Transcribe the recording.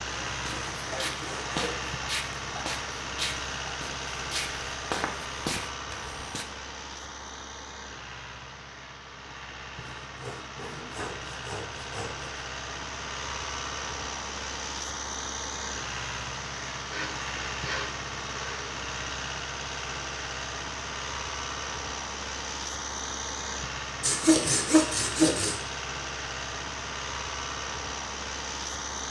(no speech)